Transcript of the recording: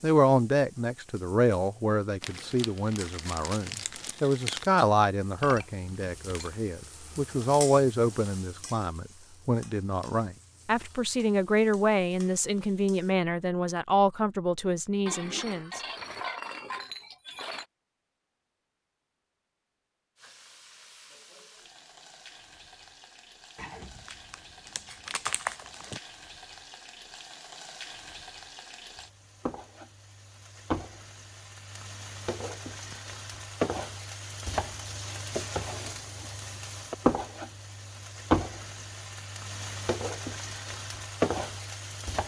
They were on deck next to the rail where they could see the windows of my room. There was a skylight in the hurricane deck overhead, which was always open in this climate when it did not rain. After proceeding a greater way in this inconvenient manner than was at all comfortable to his knees and shins,